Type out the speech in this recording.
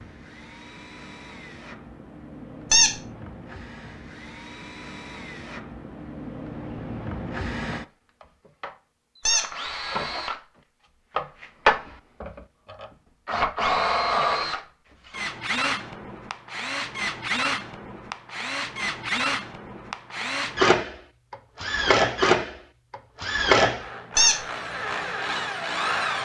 (no speech)